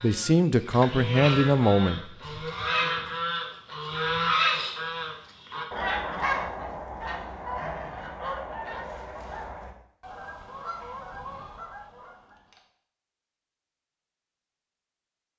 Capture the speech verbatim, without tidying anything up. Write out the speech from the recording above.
They seemed to comprehend in a moment.